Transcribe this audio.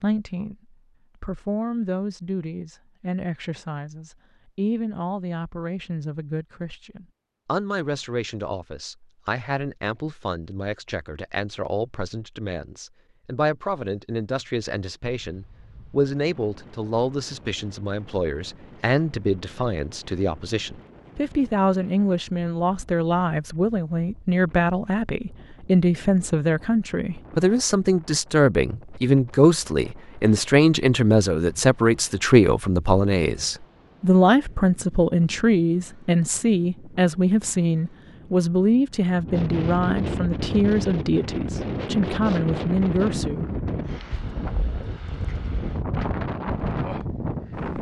19. Perform those duties and exercises, even all the operations of a good Christian. On my restoration to office, I had an ample fund in my exchequer to answer all present demands, and by a provident and industrious anticipation, was enabled to lull the suspicions of my employers and to bid defiance to the opposition. 50,000 Englishmen lost their lives willingly near Battle Abbey in defense of their country. But there is something disturbing, even ghostly, in the strange intermezzo that separates the trio from the Polonaise. The life principle in trees and sea, as we have seen, was believed to have been derived from the tears of deities, which in common with Ningirsu